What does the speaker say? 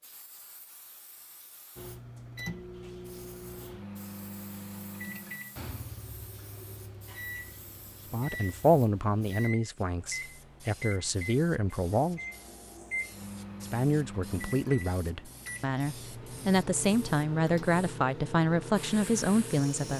Spot and fallen upon the enemy's flanks. After a severe and prolonged, Spaniards were completely routed. And at the same time rather gratified to find a reflection of his own feelings about